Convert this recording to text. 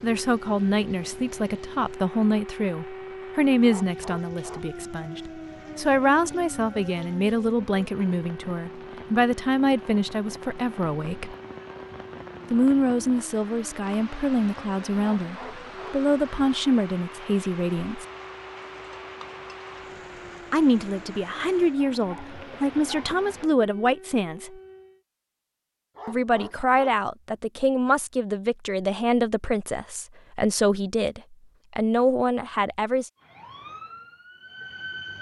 Their so-called night nurse sleeps like a top the whole night through. Her name is next on the list to be expunged. So I roused myself again and made a little blanket removing tour, and by the time I had finished I was forever awake. The moon rose in the silvery sky, empearling the clouds around her. Below, the pond shimmered in its hazy radiance. I mean to live to be 100 years old, like Mr. Thomas Blewett of White Sands. Everybody cried out that the king must give the victor the hand of the princess, and so he did. And no one had ever